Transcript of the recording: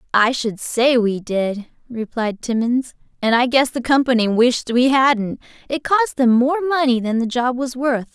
"I should say we did," replied Timmons. "And I guess the company wished we hadn't. It cost them more money than the job was worth."